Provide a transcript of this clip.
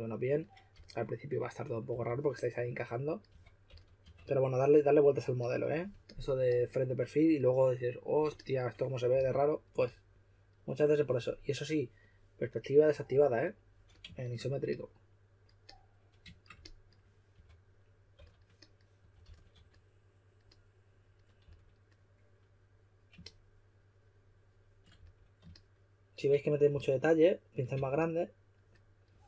Bueno, bien. Al principio va a estar todo un poco raro porque estáis ahí encajando. Pero bueno, darle vueltas al modelo, Eso de frente perfil y luego decir, hostia, esto como se ve de raro. Pues muchas veces por eso. Y eso sí, perspectiva desactivada, en isométrico. Si veis que metéis mucho detalle, pincel más grande.